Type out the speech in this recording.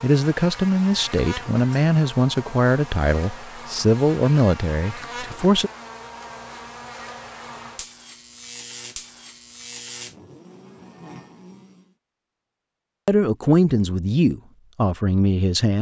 It is the custom in this state, when a man has once acquired a title, civil or military, to force it. Better acquaintance with you, offering me his hand.